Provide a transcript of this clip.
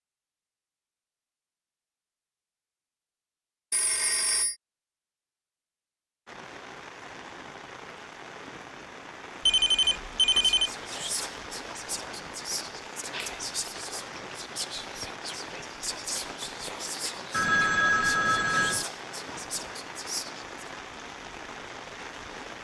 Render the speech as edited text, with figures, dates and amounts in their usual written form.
(no speech)